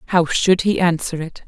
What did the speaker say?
How should he answer it?